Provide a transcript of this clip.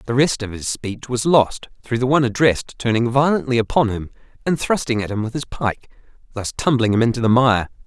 The rest of his speech was lost through the one addressed turning violently upon him and thrusting at him with his pike, thus tumbling him into the mire.